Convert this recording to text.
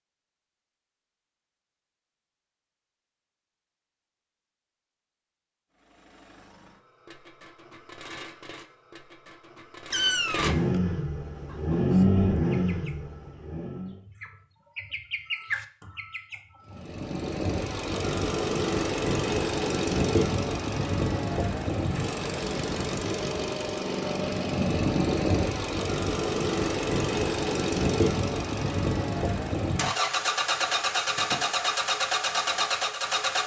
(no speech)